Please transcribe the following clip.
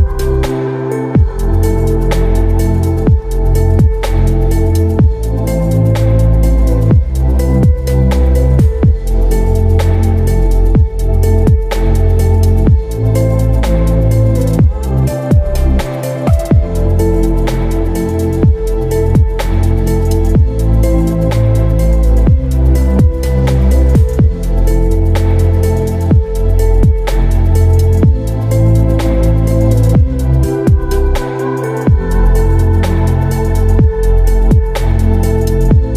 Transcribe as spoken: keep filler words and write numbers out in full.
(no speech)